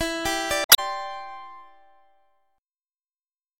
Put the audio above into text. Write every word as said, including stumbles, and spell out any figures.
(no speech)